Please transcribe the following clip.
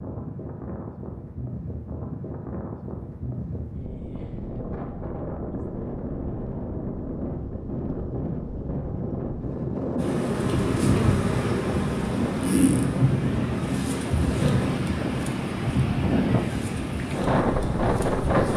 (no speech)